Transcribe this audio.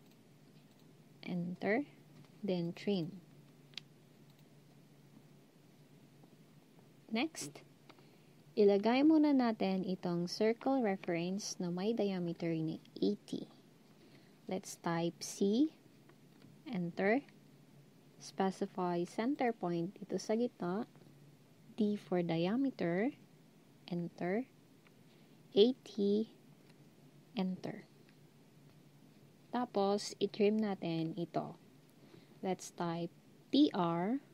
enter, then trim. Next, ilagay muna natin itong circle reference na may diameter na 80. Let's type C, enter, specify center point ito sa gitna, D for diameter, enter, 80, enter. Tapos, i-trim natin ito. Let's type TR,